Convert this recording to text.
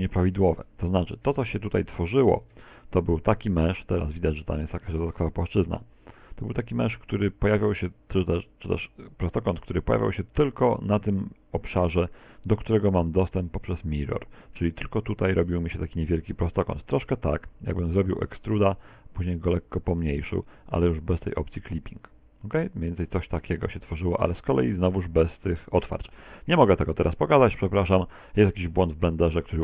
nieprawidłowe. To znaczy, to co się tutaj tworzyło, to był taki mesh, teraz widać, że tam jest jakaś dodatkowa płaszczyzna. To był taki mesh, który pojawiał się, czy też prostokąt, który pojawiał się tylko na tym obszarze, do którego mam dostęp poprzez mirror. Czyli tylko tutaj robił mi się taki niewielki prostokąt. Troszkę tak, jakbym zrobił extruda, później go lekko pomniejszył, ale już bez tej opcji clipping. Ok? Mniej więcej coś takiego się tworzyło, ale z kolei znowuż bez tych otwarć. Nie mogę tego teraz pokazać, przepraszam. Jest jakiś błąd w Blenderze, który